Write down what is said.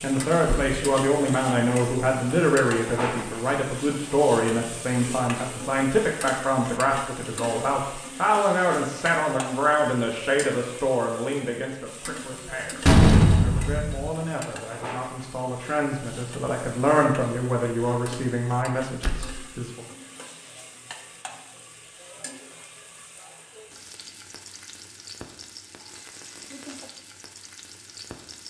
In the third place, you are the only man I know who had the literary ability to write up a good story and at the same time have the scientific background to grasp what it is all about. I went out and sat on the ground in the shade of the store and leaned against a brick repair. I regret more than ever that I did not install a transmitter so that I could learn from you whether you are receiving my messages.